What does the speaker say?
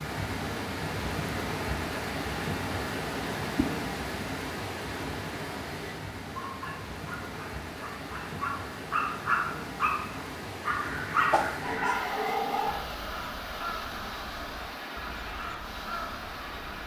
(no speech)